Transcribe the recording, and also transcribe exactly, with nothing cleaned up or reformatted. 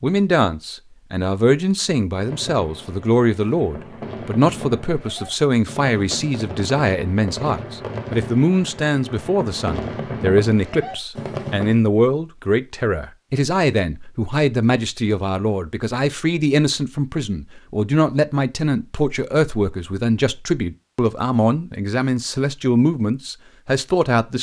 Women dance, and our virgins sing by themselves for the glory of the Lord, but not for the purpose of sowing fiery seeds of desire in men's hearts. But if the moon stands before the sun, there is an eclipse, and in the world great terror. It is I, then, who hide the majesty of our Lord, because I free the innocent from prison, or do not let my tenant torture earth workers with unjust tribute. The people of Ammon examines celestial movements, has thought out the